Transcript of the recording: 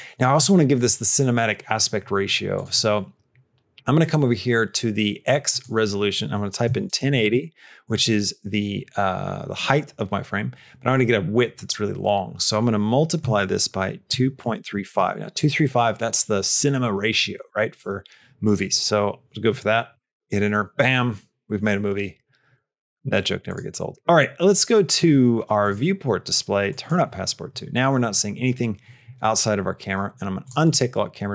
Now I also want to give this the cinematic aspect ratio. So I'm going to come over here to the X resolution. I'm going to type in 1080, which is the height of my frame, but I'm going to get a width that's really long. So I'm going to multiply this by 2.35. Now 235, that's the cinema ratio, right, for movies. So let's go for that. Hit enter. Bam. We've made a movie. That joke never gets old. All right, let's go to our viewport display, turn up Passport 2. Now we're not seeing anything outside of our camera, and I'm going to untick lock camera